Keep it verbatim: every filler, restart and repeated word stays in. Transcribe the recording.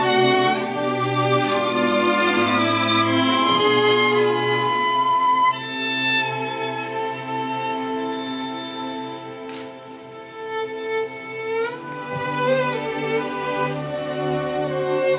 (no speech)